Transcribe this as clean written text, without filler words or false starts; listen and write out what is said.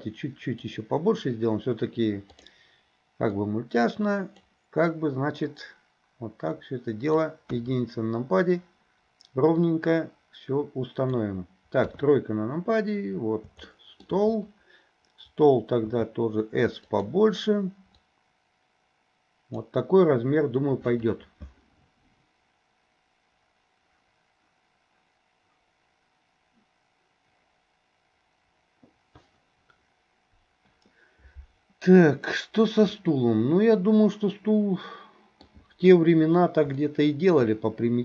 чуть-чуть еще побольше сделаем. Все-таки как бы мультяшно. Как бы, значит, вот так все это дело. Единица на нампаде. Ровненько все установим. Так, тройка на нампаде. Вот стол. Стол тогда тоже S побольше. Вот такой размер, думаю, пойдет. Так, что со стулом? Ну, я думаю, что стул в те времена так где-то и делали по примеру.